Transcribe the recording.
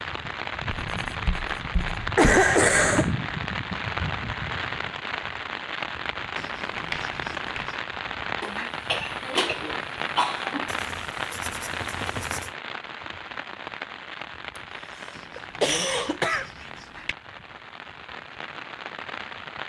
(no speech)